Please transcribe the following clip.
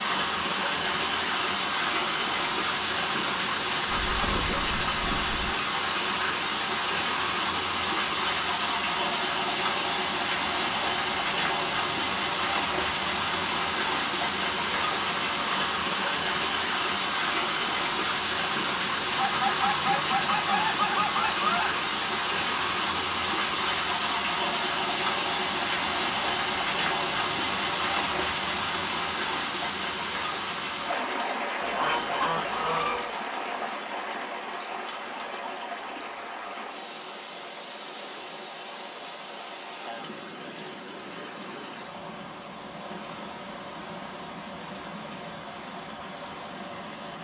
(no speech)